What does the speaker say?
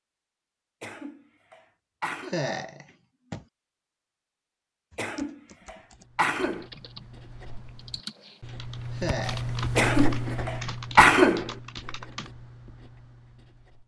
(no speech)